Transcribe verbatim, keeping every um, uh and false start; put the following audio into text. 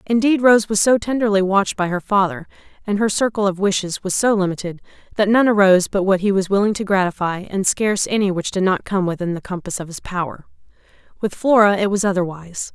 Indeed, Rose was so tenderly watched by her father, and her circle of wishes was so limited, that none arose but what he was willing to gratify, and scarce any which did not come within the compass of his power. With Flora it was otherwise.